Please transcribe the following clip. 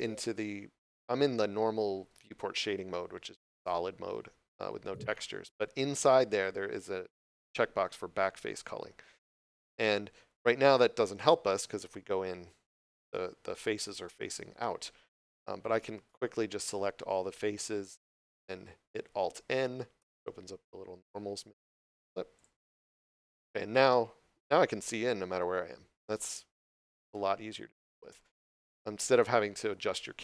into the, I'm in the normal viewport shading mode, which is solid mode with no textures. But inside there is a checkbox for backface culling. And right now that doesn't help us because if we go in, the faces are facing out. But I can quickly just select all the faces and hit Alt-N. Opens up the little normals flip. And now I can see in no matter where I am. That's a lot easier to do with. Instead of having to adjust your